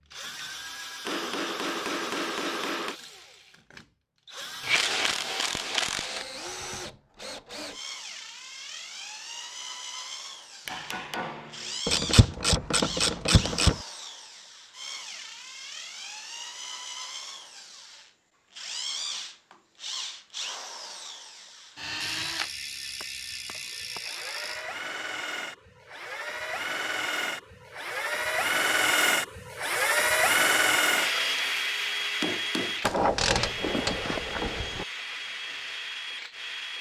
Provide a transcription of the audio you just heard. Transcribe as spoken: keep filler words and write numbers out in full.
(no speech)